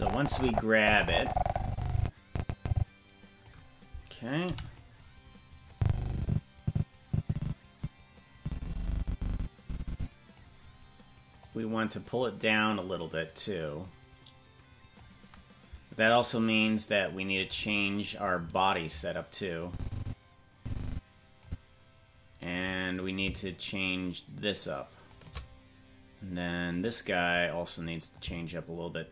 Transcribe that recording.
So once we grab it... Okay. We want to pull it down a little bit too. That also means that we need to change our body setup too. And we need to change this up. And then this guy also needs to change up a little bit